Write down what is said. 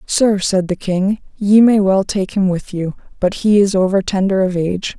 "Sir," said the king, "ye may well take him with you, but he is over tender of age.